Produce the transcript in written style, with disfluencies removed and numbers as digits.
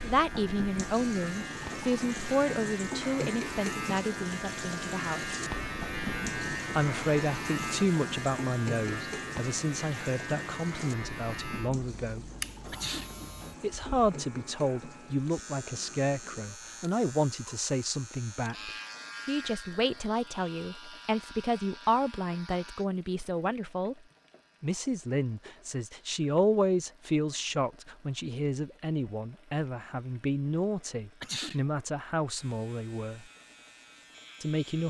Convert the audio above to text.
That evening in her own room, Susan pored over the 2 inexpensive magazines that came to the house. I'm afraid I think too much about my nose ever since I heard that compliment about it long ago. It's hard to be told you look like a scarecrow, and I wanted to say something back. You just wait till I tell you, and it's because you are blind that it's going to be so wonderful. Mrs. Lynn says she always feels shocked when she hears of anyone ever having been naughty, no matter how small they were. To make enough